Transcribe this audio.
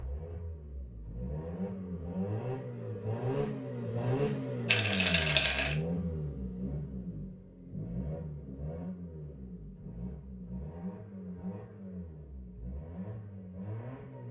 (no speech)